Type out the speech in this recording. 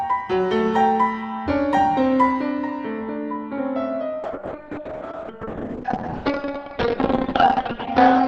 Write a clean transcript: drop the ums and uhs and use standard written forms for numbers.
(no speech)